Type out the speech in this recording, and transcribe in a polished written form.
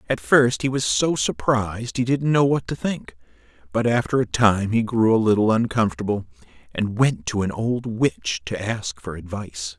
At first he was so surprised he didn't know what to think, but after a time he grew a little uncomfortable and went to an old witch to ask for advice.